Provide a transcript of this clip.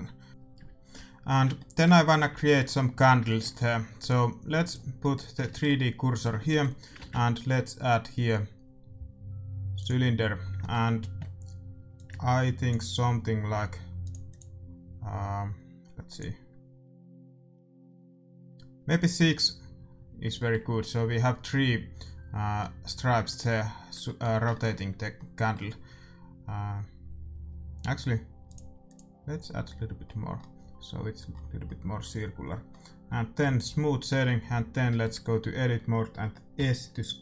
And then I wanna create some candles there. So let's put the 3D cursor here and let's add here cylinder, and I think something like let's see, maybe 6 is very good. So we have 3 stripes there rotating the candle. Actually, let's add a little bit more, so it's a little bit more circular. And then smooth setting, and then let's go to edit mode and S to